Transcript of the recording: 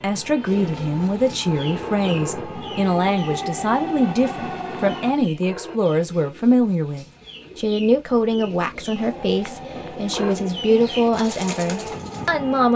Astra greeted him with a cheery phrase, in a language decidedly different from any the explorers were familiar with. She had a new coating of wax on her face, and she was as beautiful as ever. "Come on, Mama!"